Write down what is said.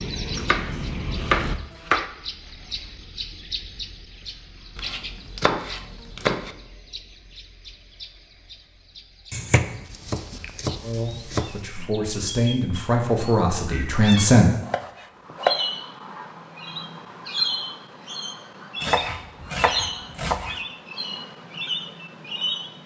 Which for sustained and frightful ferocity transcend.